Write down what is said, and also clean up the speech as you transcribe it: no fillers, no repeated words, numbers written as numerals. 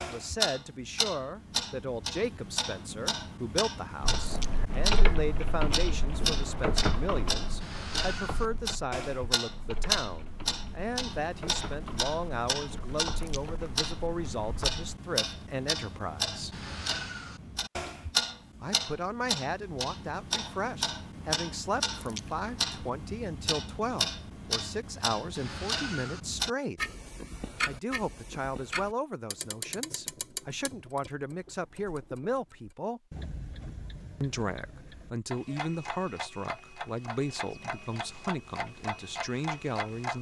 was said to be sure that old Jacob Spencer, who built the house and who laid the foundations for the Spencer millions, had preferred the side that overlooked the town, and that he spent long hours gloating over the visible results of his thrift and enterprise. I put on my hat and walked out refreshed, having slept from 5:20 until 12, or 6 hours and 40 minutes straight. I do hope the child is well over those notions. I shouldn't want her to mix up here with the mill people. And drag until even the hardest rock, like basalt, becomes honeycombed into strange galleries and